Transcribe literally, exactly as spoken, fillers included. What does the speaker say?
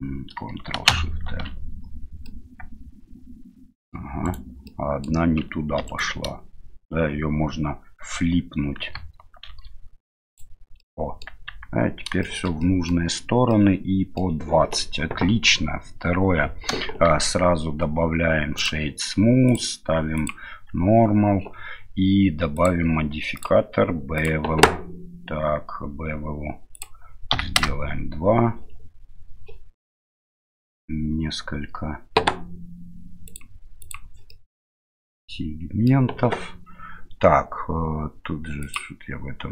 Ctrl-Shift. Ага. А одна не туда пошла. Да, ее можно флипнуть. О. А теперь все в нужные стороны и по двадцать. Отлично. Второе. Сразу добавляем Shade Smooth. Ставим Normal. И добавим модификатор Bevel. Так, Bevel. Сделаем два. Несколько сегментов. Так, тут же я в этом